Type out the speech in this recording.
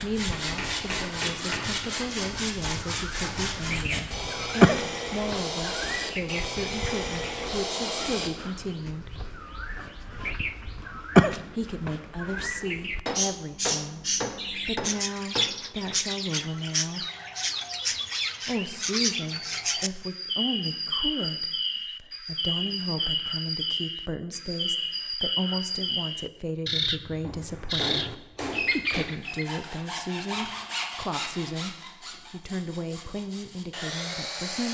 Meanwhile, the boy was as comfortable where he was as he could be anywhere, and, moreover, there was certain treatment which should still be continued. He could make others see everything. But now, that's all over now. Oh, Susan, if we only could! A dawning hope had come into Keith Burton's face, but almost at once it faded into gray disappointment. He couldn't do it, though, Susan. Clock, Susan. He turned away, plainly indicating that for him